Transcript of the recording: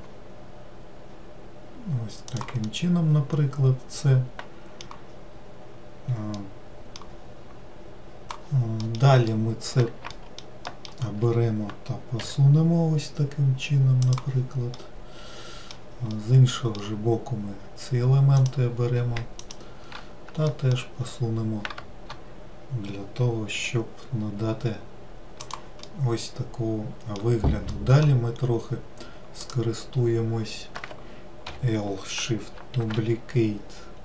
Ось таким чином, наприклад, це. Далі ми це беремо та посунемо ось таким чином, наприклад. З іншого ж боку ми ці елементи беремо та теж посунемо для того, щоб надати ось такого вигляду. Далі ми трохи скористуємось L-Shift Duplicate